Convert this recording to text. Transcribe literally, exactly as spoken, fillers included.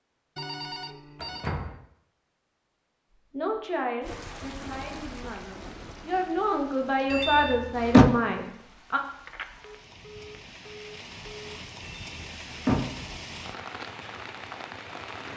No, child, replied his mother. You have no uncle by your father's side or mine.